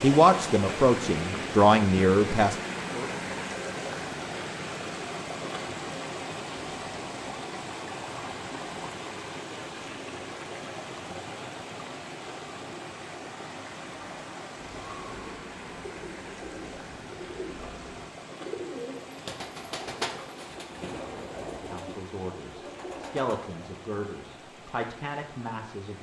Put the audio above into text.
He watched them approaching, drawing nearer past. Orders, skeletons of girders, titanic masses of